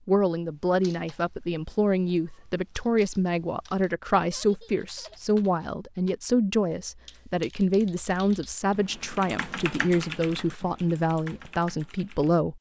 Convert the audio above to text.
Whirling the bloody knife up at the imploring youth, the victorious Magua uttered a cry so fierce, so wild, and yet so joyous, that it conveyed the sounds of savage triumph to the ears of those who fought in the valley 1,000 feet below.